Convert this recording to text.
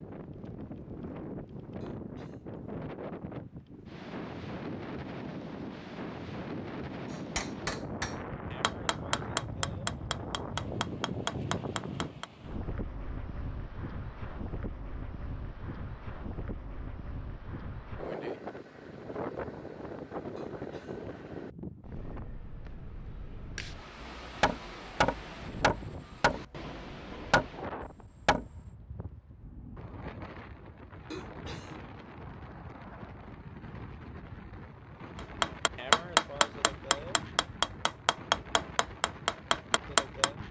Camera is working. Good. Camera as far as it'll go. It'll go.